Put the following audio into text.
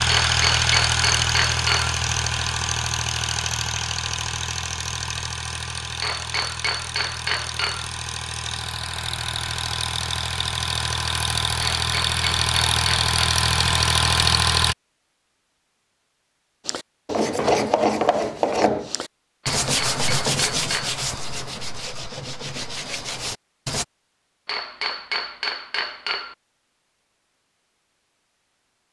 (no speech)